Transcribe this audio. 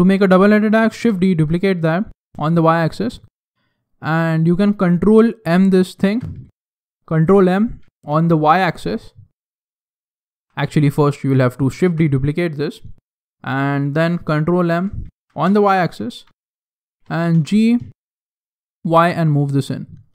To make a double-headed axe, Shift D, duplicate that on the y-axis, and you can Control M this thing, Control M on the y-axis. Actually, first you will have to Shift D, duplicate this, and then Control M on the y-axis, and G, Y, and move this in.